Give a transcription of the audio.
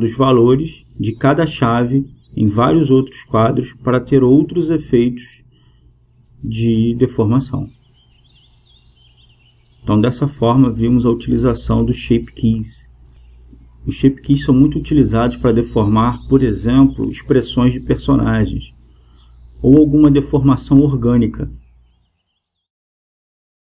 os valores de cada chave em vários outros quadros para ter outros efeitos de deformação. Então, dessa forma, vimos a utilização dos Shape Keys. Os Shape Keys são muito utilizados para deformar, por exemplo, expressões de personagens ou alguma deformação orgânica.